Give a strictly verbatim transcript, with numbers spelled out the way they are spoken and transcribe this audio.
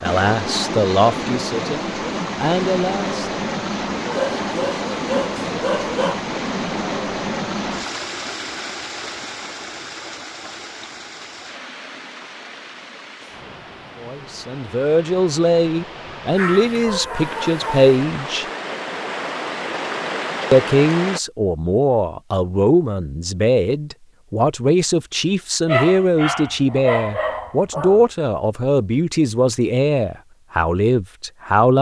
Alas, the lofty city, and alas... voice and Virgil's lay, and Livy's pictured page. The king's, or more, a Roman's bed. What race of chiefs and heroes did she bear? What daughter of her beauties was the heir? How lived, how loved?